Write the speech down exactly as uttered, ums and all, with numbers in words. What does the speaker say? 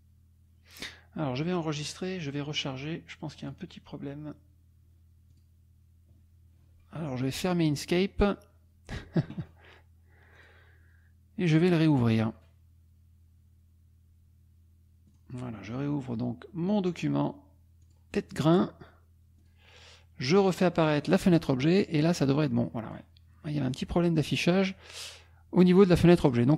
Alors je vais enregistrer, je vais recharger, je pense qu'il y a un petit problème. Alors je vais fermer Inkscape et je vais le réouvrir. Voilà, je réouvre donc mon document tête grain. Je refais apparaître la fenêtre objet et là ça devrait être bon. Voilà, ouais. Il y avait un petit problème d'affichage au niveau de la fenêtre objet. Donc